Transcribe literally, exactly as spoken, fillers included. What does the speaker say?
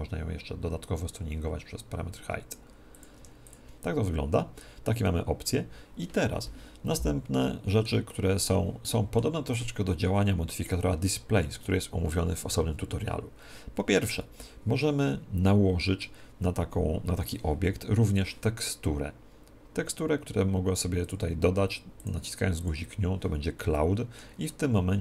Można ją jeszcze dodatkowo stuningować przez parametr height. Tak to wygląda. Takie mamy opcje. I teraz następne rzeczy, które są, są podobne troszeczkę do działania modyfikatora Displace, który jest omówiony w osobnym tutorialu. Po pierwsze, możemy nałożyć na, taką, na taki obiekt również teksturę. Teksturę, które mogę sobie tutaj dodać, naciskając guzik nią, to będzie cloud i w tym momencie